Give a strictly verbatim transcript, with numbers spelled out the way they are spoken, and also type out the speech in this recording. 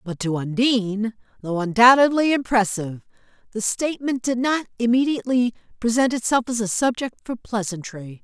But to Undine, though undoubtedly impressive, the statement did not immediately present itself as a subject for pleasantry.